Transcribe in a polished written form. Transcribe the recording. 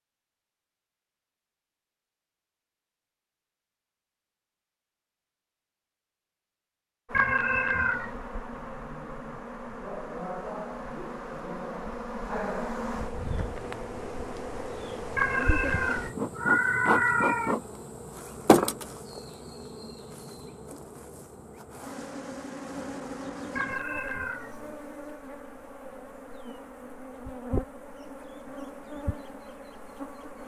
(no speech)